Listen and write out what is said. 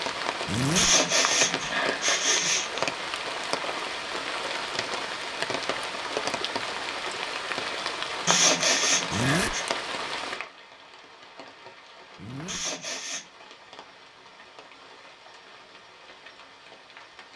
(no speech)